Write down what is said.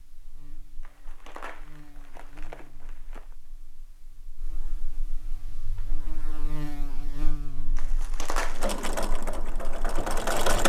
(no speech)